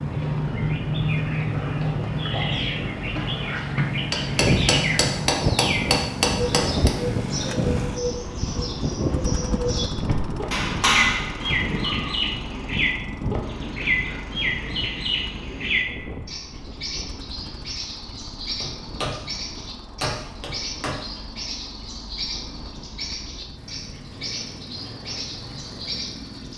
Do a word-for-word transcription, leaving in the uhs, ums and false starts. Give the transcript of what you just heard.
(no speech)